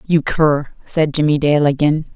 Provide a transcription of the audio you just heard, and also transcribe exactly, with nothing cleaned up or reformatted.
"You cur," said Jimmie Dale again.